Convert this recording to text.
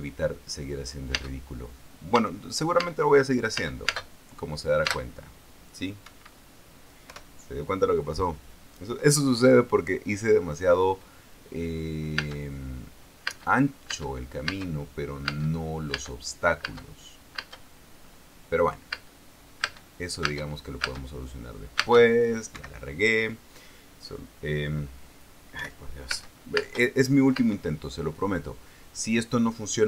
evitar seguir haciendo el ridículo. Bueno, seguramente lo voy a seguir haciendo, como se dará cuenta, ¿sí? ¿Se dio cuenta de lo que pasó? Eso sucede porque hice demasiado ancho el camino, pero no los obstáculos. Pero bueno, eso digamos que lo podemos solucionar después. Ya la regué. Ay, por Dios. Es mi último intento, se lo prometo. Si esto no funciona